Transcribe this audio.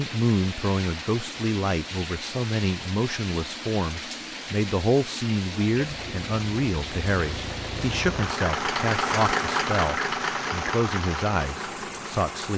moon throwing a ghostly light over so many motionless forms made the whole scene weird and unreal to Harry. He shook himself to cast off the spell, and closing his eyes, sought sleep.